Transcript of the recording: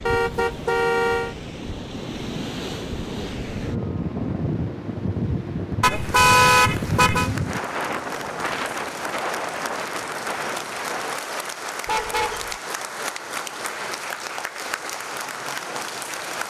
(no speech)